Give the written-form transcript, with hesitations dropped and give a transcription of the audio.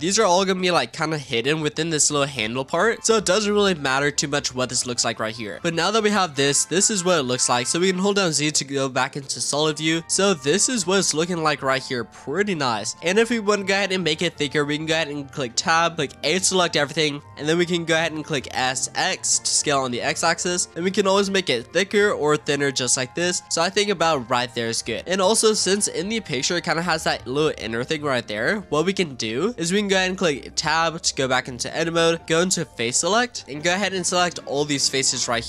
These are all gonna be like kind of hidden within this little handle part, so it doesn't really matter too much what this looks like right here. But now that we have this is what it looks like. So we can hold down Z to go back into solid view. So this is what it's looking like right here. Pretty nice. And if we want to go ahead and make it thicker, we can go ahead and click tab, click A to select everything, and then we can go ahead and click SX to scale on the X-axis, and we can always make it thicker or thinner just like this. So I think about right there is good. And also, since in the picture it kind of has that little inner thing right there, what we can do is we can go ahead and click tab to go back into edit mode, go into face select, and go ahead and select all these faces right